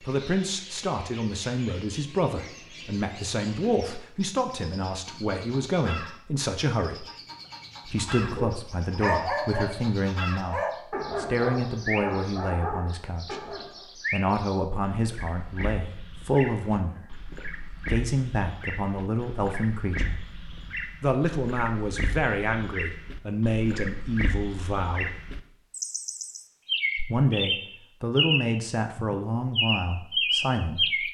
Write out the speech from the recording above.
Well, the prince started on the same road as his brother and met the same dwarf, who stopped him and asked where he was going in such a hurry. She stood close by the door, with her finger in her mouth, staring at the boy where he lay upon his couch. And Otto, upon his part, lay, full of wonder, gazing back upon the little elfin creature. The little man was very angry and made an evil vow. One day, the little maid sat for a long while, silent,